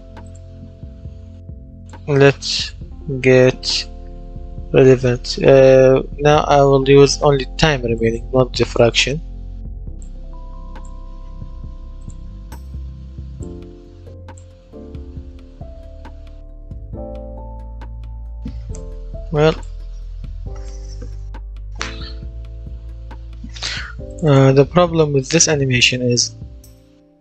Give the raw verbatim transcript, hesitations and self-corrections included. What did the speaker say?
let's get relevant. Uh, now I will use only time remaining, not the fraction. Well, uh, the problem with this animation is